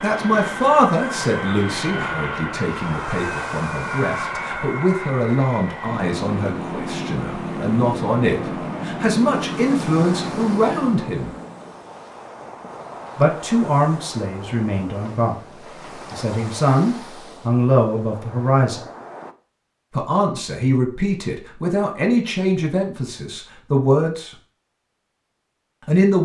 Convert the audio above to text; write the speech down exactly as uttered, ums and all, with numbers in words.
"At my father," said Lucy, hurriedly taking the paper from her breast, but with her alarmed eyes on her questioner and not on it, "has much influence around him." But two armed slaves remained on guard. The setting sun hung low above the horizon. For answer he repeated, without any change of emphasis, the words, "And in the